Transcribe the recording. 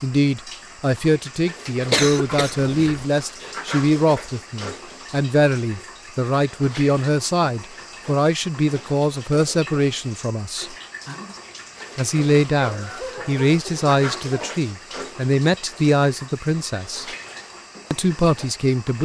Indeed, I fear to take thee and go without her leave, lest she be wroth with me. And verily, the right would be on her side, for I should be the cause of her separation from us." As he lay down, he raised his eyes to the tree, and they met the eyes of the princess. The two parties came to